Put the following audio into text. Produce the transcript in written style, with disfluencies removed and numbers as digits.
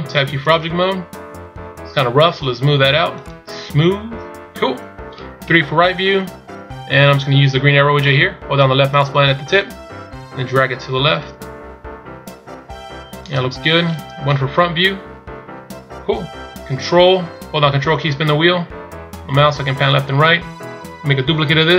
Tap key for object mode. It's kind of rough, so let's move that out. Smooth. Cool. 3 for right view. And I'm just going to use the green arrow widget here. Hold down the left mouse button at the tip. And drag it to the left. Yeah, it looks good. 1 for front view. Cool. Control. Hold down Control key, spin the wheel. The mouse, I can pan left and right. Make a duplicate of this.